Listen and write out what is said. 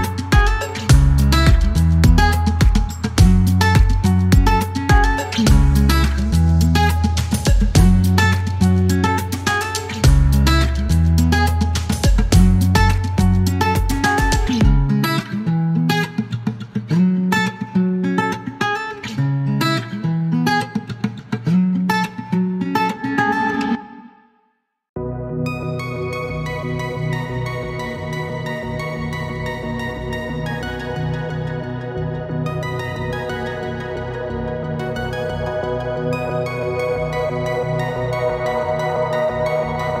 (no speech)